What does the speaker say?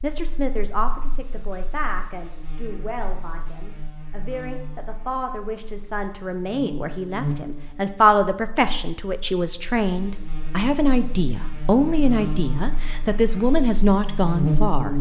Mr. Smithers offered to take the boy back and do well by him, averring that the father wished his son to remain where he left him and follow the profession to which he was trained. I have an idea, only an idea, that this woman has not gone far.